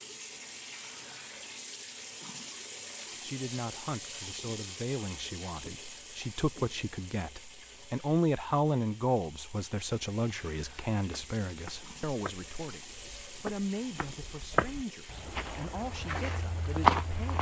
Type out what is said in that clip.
She did not hunt for the sort of veiling she wanted. She took what she could get. And only at Howland and Gold's was there such a luxury as canned asparagus. Carol was retorting. But a maid does it for strangers, and all she gets out of it is the pay.